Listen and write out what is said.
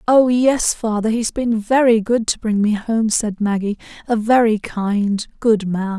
"Oh, yes, father, he's been very good to bring me home," said Maggie. "A very kind, good man."